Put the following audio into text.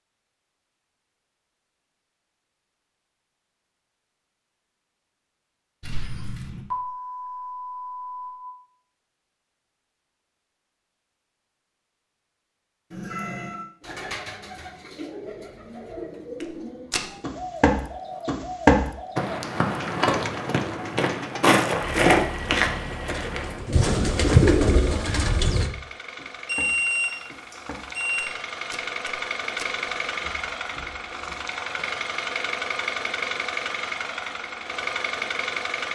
(no speech)